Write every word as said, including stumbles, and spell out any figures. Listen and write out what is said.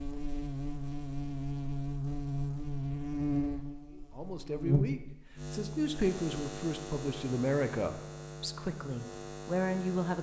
Almost every week, since newspapers were first published in America. Quickly, wherein you will have a